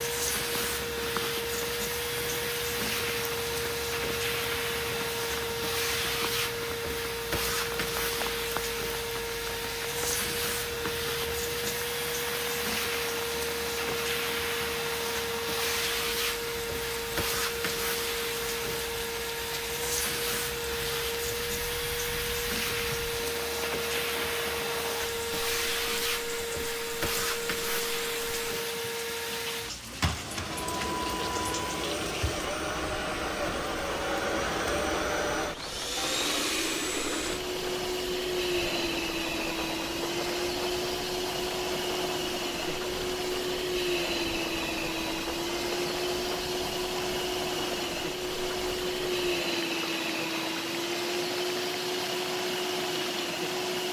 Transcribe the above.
(no speech)